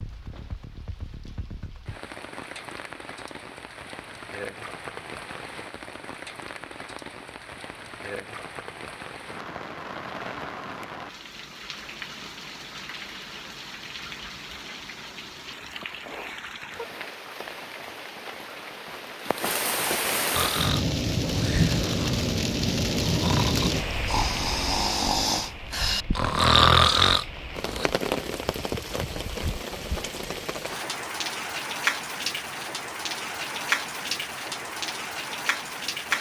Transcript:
(no speech)